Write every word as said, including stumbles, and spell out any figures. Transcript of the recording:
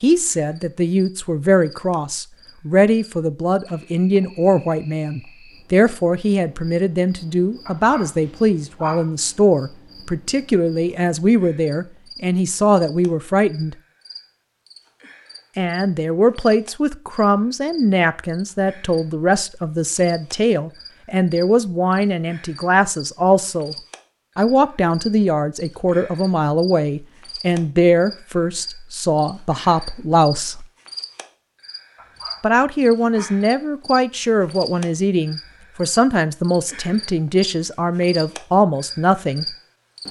He said that the Utes were very cross, ready for the blood of Indian or white man. Therefore, he had permitted them to do about as they pleased while in the store, particularly as we were there, and he saw that we were frightened. And there were plates with crumbs and napkins that told the rest of the sad tale, and there was wine and empty glasses also. I walked down to the yards a quarter of a mile away, and there first saw the hop louse. But out here one is never quite sure of what one is eating, for sometimes the most tempting dishes are made of almost nothing.